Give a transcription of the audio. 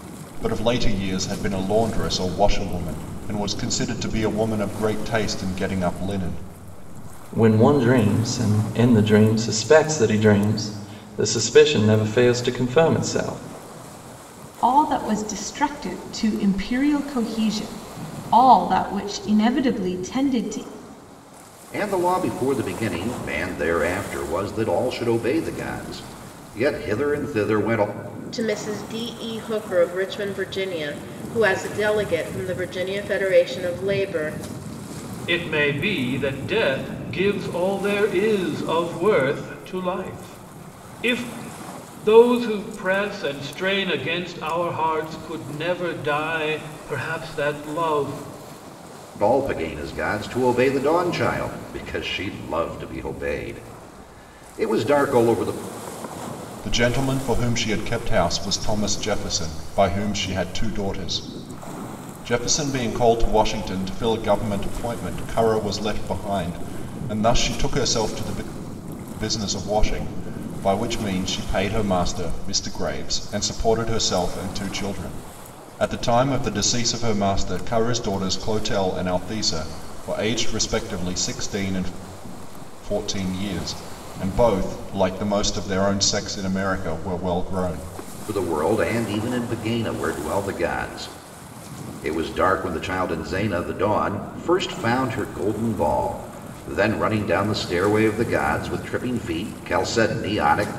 but of later years had been a laundress or washerwoman, and was considered to be a woman of great taste in getting up linen. When one dreams, and in the dream suspects that he dreams, the suspicion never fails to confirm itself. All that was destructive to imperial cohesion, all that which inevitably tended to... And the law before the beginning, and thereafter, was that all should obey the gods. Yet hither and thither went all... To Mrs. D.E. Hooker of Richmond, Virginia, who as a delegate from the Virginia Federation of Labor... It may be that death gives all there is of worth to life. If those who press and strain against our hearts could never die, perhaps that love... All Pegāna's gods to obey the Dawn Child, because she loved to be obeyed. It was dark all over the... The gentleman for whom she had kept house was Thomas Jefferson, by whom she had 2 daughters. Jefferson being called to Washington to fill a government appointment, Currer was left behind, and thus she took herself to the business of washing, by which means she paid her master, Mr. Graves, and supported herself and 2 children. At the time of the decease of her master, Currer's daughters Clotel and Althesa were aged respectively 16 and 14 years, and both, like the most of their own sex in America, were well grown. For the world, and even in Pegāna, where dwell the gods. It was dark when the child Inzana, the Dawn, first found her golden ball. Then running down the stairway of the gods with tripping feet, Chalcedony, Onyx,